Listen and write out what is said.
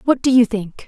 What do you think?